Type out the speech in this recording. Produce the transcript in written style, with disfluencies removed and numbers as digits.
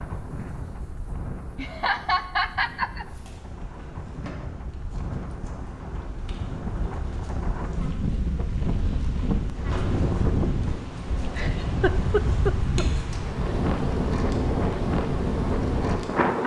(no speech)